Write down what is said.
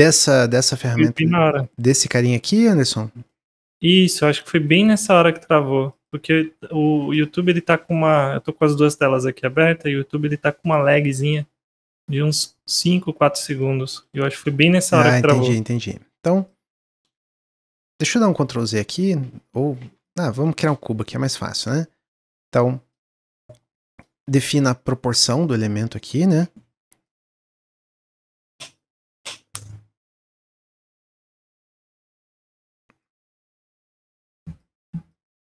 dessa ferramenta, desse carinha aqui, Anderson? Isso, acho que foi bem nessa hora que travou. Porque o YouTube, ele tá com uma... Eu tô com as duas telas aqui abertas, e o YouTube, ele tá com uma lagzinha de uns 5, 4 segundos. Eu acho que foi bem nessa hora que travou. Entendi. Então, deixa eu dar um Ctrl Z aqui, ou... vamos criar um cubo aqui, é mais fácil, né? Então, defina a proporção do elemento aqui, né?